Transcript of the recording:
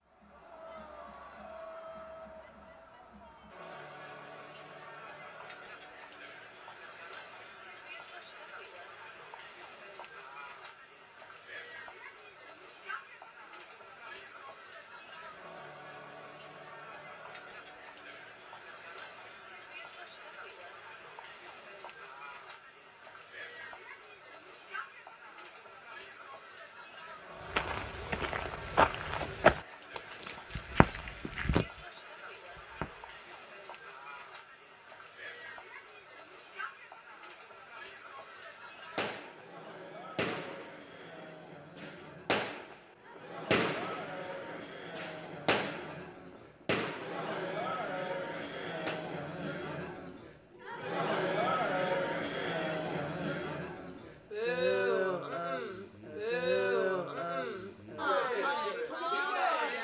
(no speech)